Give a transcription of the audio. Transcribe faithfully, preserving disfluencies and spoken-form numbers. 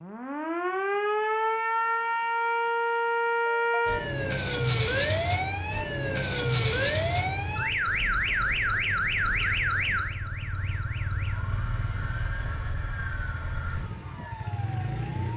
(no speech)